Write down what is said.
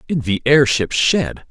In the airship shed,